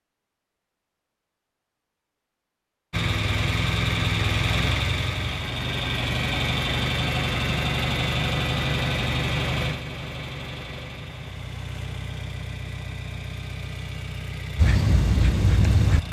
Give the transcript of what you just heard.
(no speech)